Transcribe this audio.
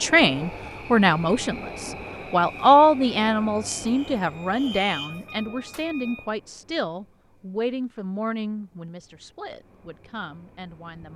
train were now motionless, while all the animals seemed to have run down and were standing quite still, waiting for morning when Mr. Split would come and wind them